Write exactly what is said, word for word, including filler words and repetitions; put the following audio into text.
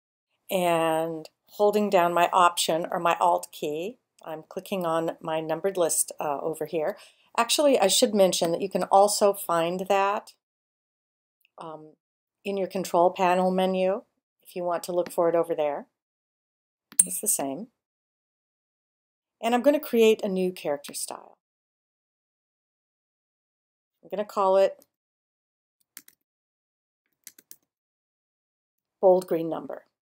and holding down my Option or my Alt key. I'm clicking on my numbered list uh, over here. Actually, I should mention that you can also find that um, in your Control Panel menu if you want to look for it over there. It's the same. And I'm going to create a new character style. I'm going to call it bold green number.